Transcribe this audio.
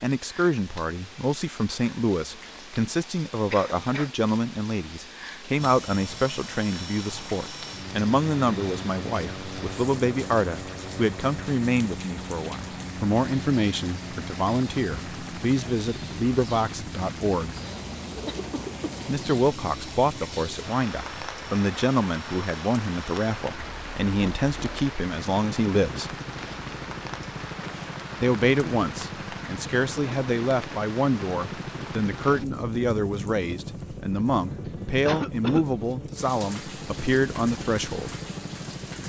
An excursion party, mostly from St. Louis, consisting of about 100 gentlemen and ladies, came out on a special train to view the sport, and among the number was my wife, with little baby Arda, who had come to remain with me for a while. For more information, or to volunteer, please visit LibriVox.org. Mr. Wilcox bought the horse at Wyandotte, from the gentleman who had won him at the raffle, and he intends to keep him as long as he lives. They obeyed at once, and scarcely had they left by one door than the curtain of the other was raised, and the monk, pale, immovable, solemn, appeared on the threshold.